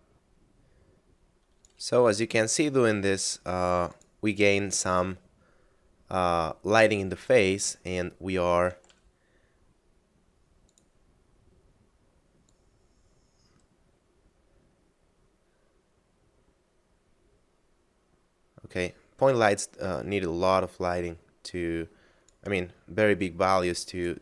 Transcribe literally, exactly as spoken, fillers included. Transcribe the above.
So as you can see, doing this, uh, we gain some uh, lighting in the face, and we are okay. Point lights uh, need a lot of lighting to, I mean, very big values to